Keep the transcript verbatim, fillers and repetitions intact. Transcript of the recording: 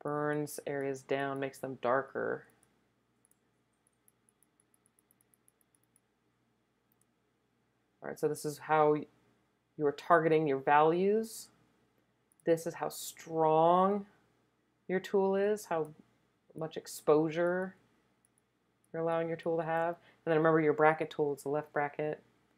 burns areas down, makes them darker. All right, so this is how you're targeting your values. This is how strong your tool is, how much exposure you're allowing your tool to have. And then remember, your bracket tool is the left bracket.